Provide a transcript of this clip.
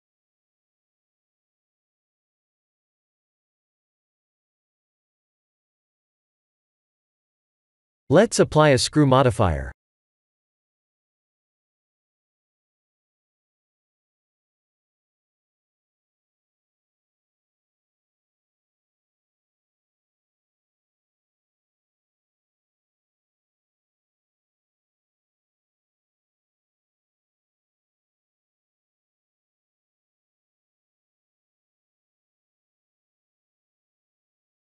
Let's apply a screw modifier.